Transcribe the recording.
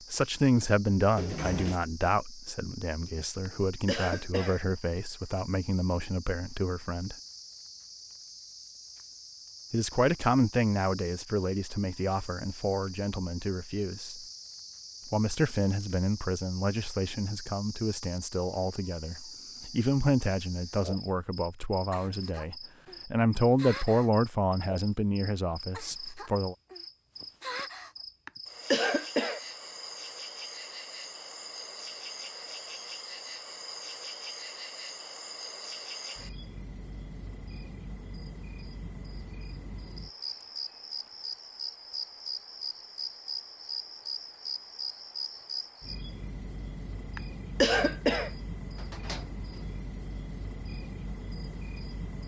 "Such things have been done, I do not doubt," said Madame Goesler, who had contrived to avert her face, without making the motion apparent to her friend. "It is quite a common thing nowadays for ladies to make the offer, and for gentlemen to refuse. While Mr. Finn has been in prison, legislation has come to a standstill altogether. Even Plantagenet doesn't work above 12 hours a day, and I'm told that poor Lord Fawn hasn't been near his office for the